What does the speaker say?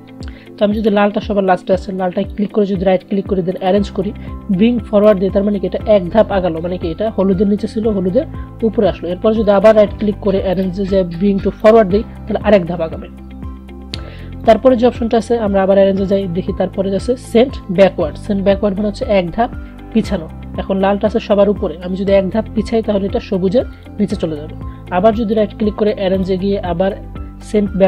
তো আমি যদি লালটা সবার লাস্টে আছে লালটা ক্লিক করে যদি রাইট ক্লিক করে দেন অ্যারেঞ্জ করি ব্রিং ফরওয়ার্ড দিয়ে তার মানে কি এটা এক ধাপ আগালো মানে কি এটা হলুদের নিচে ছিল হলুদের উপরে আসলো এরপর যদি আবার রাইট ক্লিক করে অ্যারেঞ্জে যে ব্রিং টু ফরওয়ার্ড দেই তাহলে আরেক ধাপ আগাবে তারপরে যে অপশনটা আছে আমরা আবার অ্যারেঞ্জে যাই দেখি তারপরে আছে সেন্ড ব্যাকওয়ার্ড মানে হচ্ছে এক ধাপ পিছানো এখন লালটা আছে সবার উপরে আমি যদি এক ধাপ পিছাই তাহলে এটা সবুজের নিচে চলে যাবে আবার যদি রাইট ক্লিক করে অ্যারেঞ্জে গিয়ে আবার সেন্ড